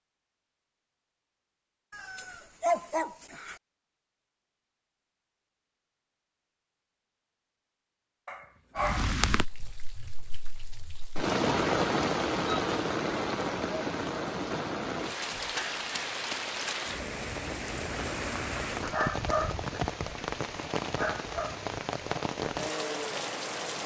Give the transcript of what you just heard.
(no speech)